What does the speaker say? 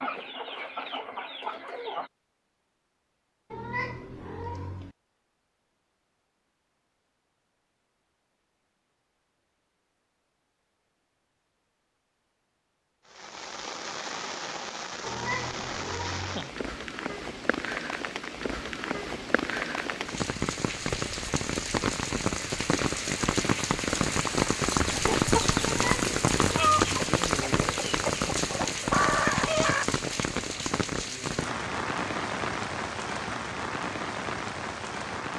(no speech)